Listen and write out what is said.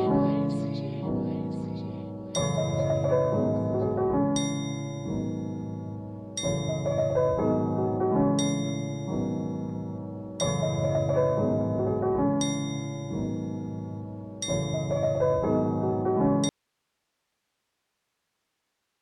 (no speech)